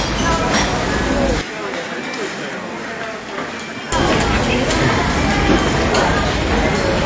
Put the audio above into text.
(no speech)